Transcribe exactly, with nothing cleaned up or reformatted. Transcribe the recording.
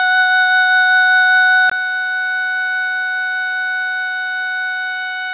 (no speech)